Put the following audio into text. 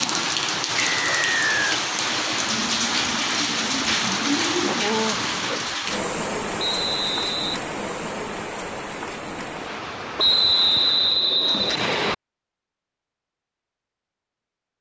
(no speech)